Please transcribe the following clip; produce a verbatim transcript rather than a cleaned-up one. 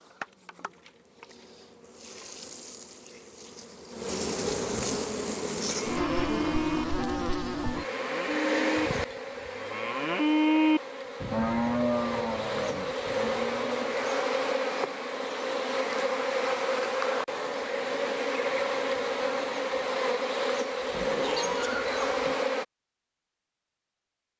(no speech)